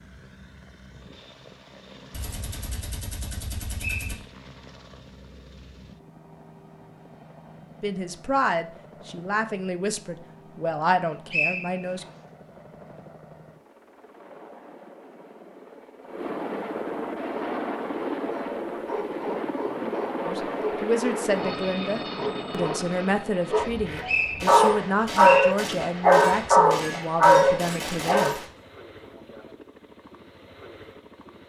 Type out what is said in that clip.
In his pride, she laughingly whispered, "Well, I don't care, my nose..." The wizard said to Glinda, in her method of treating it, that she would not have Georgia and me vaccinated while the epidemic prevailed.